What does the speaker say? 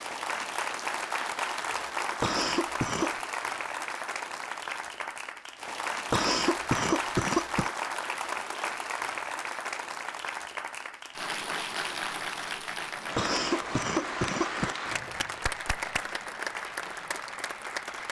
(no speech)